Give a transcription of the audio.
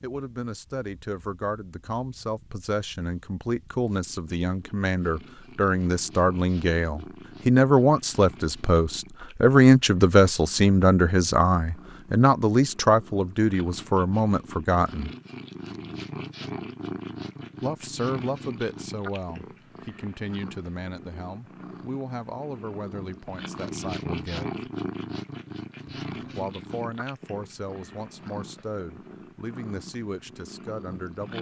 It would have been a study to have regarded the calm self-possession and complete coolness of the young commander during this startling gale. He never once left his post. Every inch of the vessel seemed under his eye, and not the least trifle of duty was for a moment forgotten. "Luff, sir, luff a bit so well," he continued to the man at the helm. "We will have all of our weatherly points that sight will give." While the fore and aft foresail was once more stowed, leaving the Sea Witch to scud under double